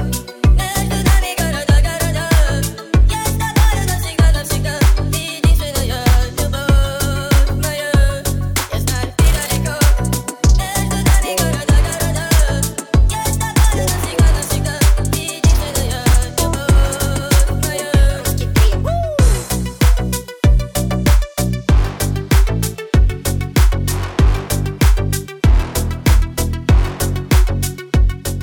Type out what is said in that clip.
(no speech)